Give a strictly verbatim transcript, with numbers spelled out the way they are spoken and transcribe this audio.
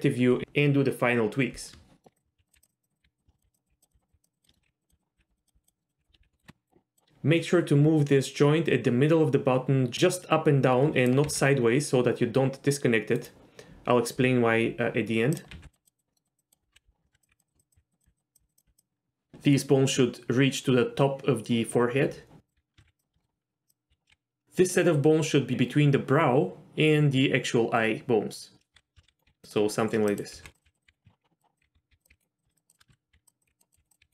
view and do the final tweaks. Make sure to move this joint at the middle of the button just up and down and not sideways so that you don't disconnect it. I'll explain why uh, at the end. These bones should reach to the top of the forehead. This set of bones should be between the brow and the actual eye bones. So something like this.